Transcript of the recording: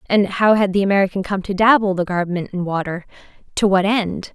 And how had the American come to dabble the government in water? To what end?